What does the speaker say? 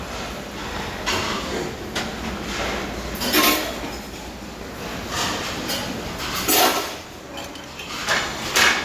(no speech)